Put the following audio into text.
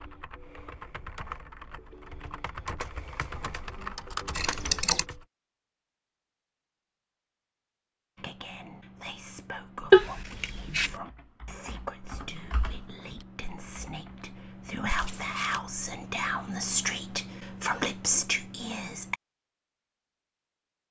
Again, they spoke of what we'd from secrets do. It leaked and snaked throughout the house and down the street, from lips to ears.